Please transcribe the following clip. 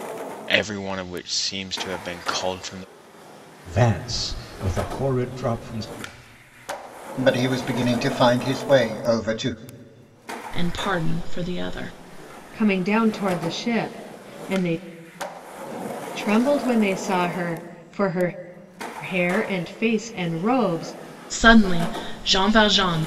every one of which seems to have been culled from the... Vance, with a horrid drop from... But he was beginning to find his way over to... And pardon for the other. Coming down toward the ship, and they trembled when they saw her, for her hair and face and robes. Suddenly, Jean Valjean